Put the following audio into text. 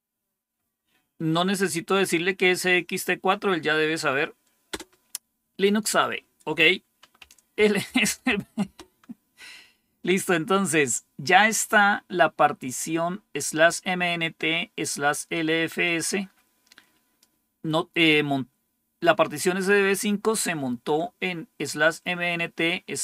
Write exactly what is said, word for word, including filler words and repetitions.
No necesito decirle que es X T cuatro, él ya debe saber. Linux sabe, ok. L S B. Listo, entonces ya está la partición slash mnt slash lfs. No, eh, la partición S D B cinco se montó en slash mnt